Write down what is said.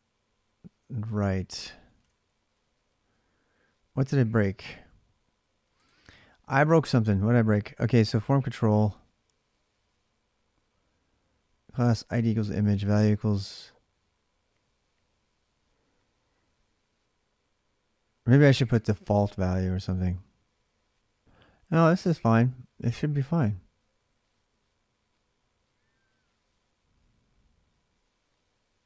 Right. What did I break? I broke something. What did I break? Okay, so form control. Class ID equals image, value equals... Maybe I should put default value or something. No, this is fine. It should be fine.